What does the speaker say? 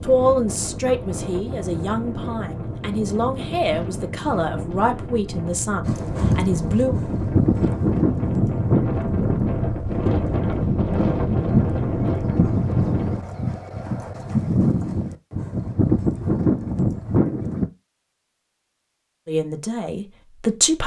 Tall and straight was he as a young pine, and his long hair was the colour of ripe wheat in the sun, and his blue... in the day, the two